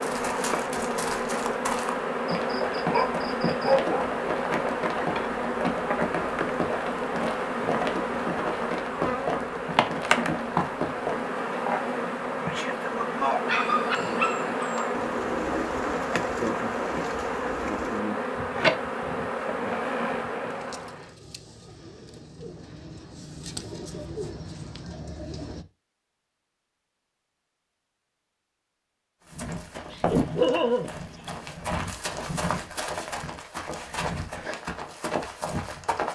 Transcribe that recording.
(no speech)